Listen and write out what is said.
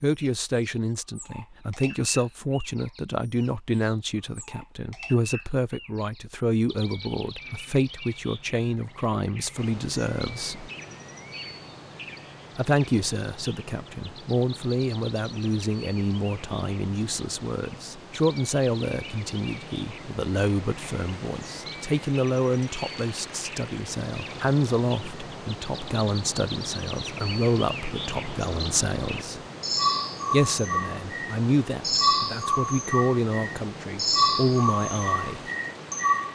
Go to your station instantly, and think yourself fortunate that I do not denounce you to the captain, who has a perfect right to throw you overboard, a fate which your chain of crimes fully deserves." "I thank you, sir," said the captain, mournfully and without losing any more time in useless words. "Shorten sail there," continued he, with a low but firm voice. "Take in the lower and topmost studding sail, hands aloft in topgallant studding sails, and roll up the topgallant sails." "Yes," said the man, "I knew that. That's what we call in our country, 'all my eye.'"